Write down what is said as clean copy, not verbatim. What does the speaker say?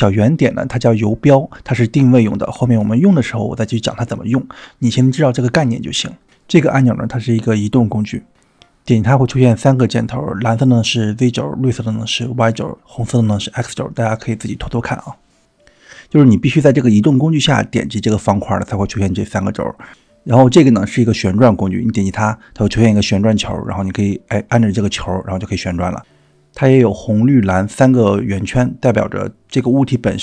小圆点呢，它叫游标，它是定位用的。后面我们用的时候，我再去讲它怎么用。你先知道这个概念就行。这个按钮呢，它是一个移动工具，点它会出现3个箭头，蓝色呢是 Z 轴，绿色的呢是 Y 轴，红色的呢是 X 轴。大家可以自己偷偷看啊。就是你必须在这个移动工具下点击这个方块的，才会出现这3个轴。然后这个呢是一个旋转工具，你点击它，它会出现一个旋转球，然后你可以按着这个球，然后就可以旋转了。它也有红、绿、蓝3个圆圈，代表着这个物体本